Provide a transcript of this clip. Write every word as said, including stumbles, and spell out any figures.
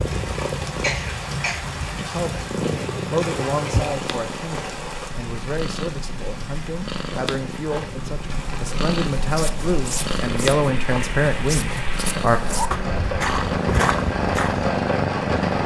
Hope voted alongside for a king and was very serviceable in hunting, gathering fuel, et cetera. A splendid metallic blue and yellow and transparent wing are